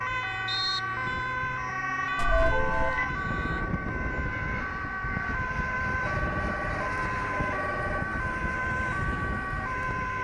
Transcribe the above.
(no speech)